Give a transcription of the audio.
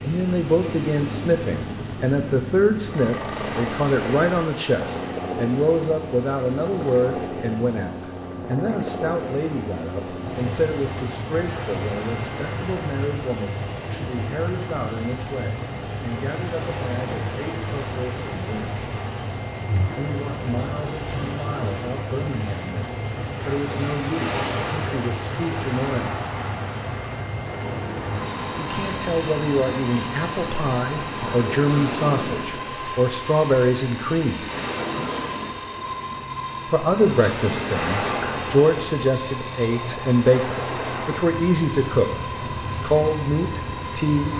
And then they both began sniffing. And at the third sniff, they caught it right on the chest and rose up without another word and went out. And then a stout lady got up and said it was disgraceful that a respectable married woman should be harried about in this way, and gathered up a bag of 8 purples and went. And we walked miles upon miles out Birmingham way, but it was no use. The country was steep and oily. You can't tell whether you are eating apple pie or German sausage or strawberries and cream. For other breakfast things, George suggested eggs and bacon, which were easy to cook, cold meat, tea,